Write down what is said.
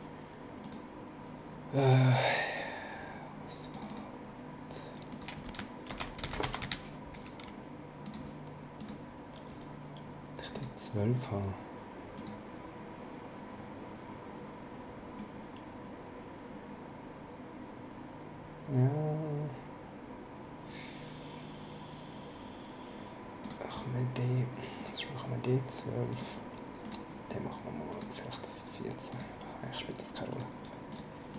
Ich dachte 12 haben. Ja. Machen wir D. Also machen wir D12. Den machen wir mal vielleicht 14. Eigentlich spielt das keine Rolle.